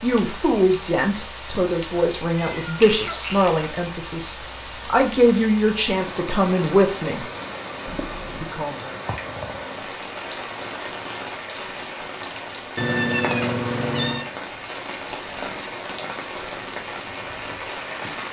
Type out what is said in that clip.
"You fool, Dent!" Toto's voice rang out with vicious, snarling emphasis. "I gave you your chance to come in with me." He called to her.